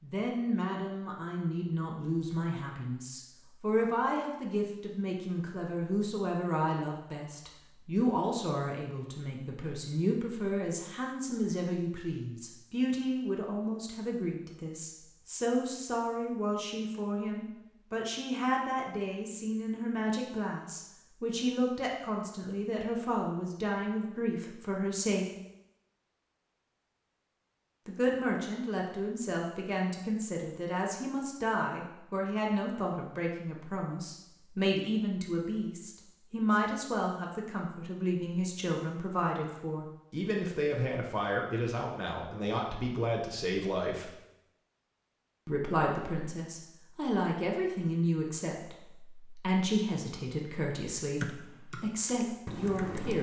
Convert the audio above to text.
Then, madam, I need not lose my happiness, for if I have the gift of making clever whosoever I love best, you also are able to make the person you prefer as handsome as ever you please. Beauty would almost have agreed to this, so sorry was she for him, but she had that day seen in her magic glass, which she looked at constantly, that her father was dying of grief for her sake. The good merchant, left to himself, began to consider that as he must die, for he had no thought of breaking a promise, made even to a beast, he might as well have the comfort of leaving his children provided for. Even if they have had a fire, it is out now, and they ought to be glad to save life, replied the princess. I like everything in you except, and she hesitated courteously, except your appearance.